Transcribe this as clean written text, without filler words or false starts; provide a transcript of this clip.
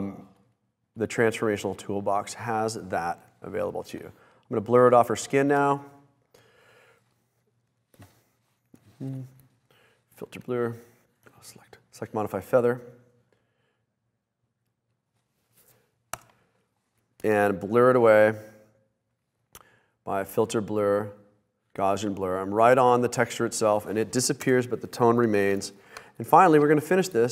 the Transformational Toolbox has that available to you. I'm going to blur it off her skin now. Filter blur, select modify feather. And blur it away by filter blur, Gaussian blur. I'm right on the texture itself and it disappears, but the tone remains. And finally, we're going to finish this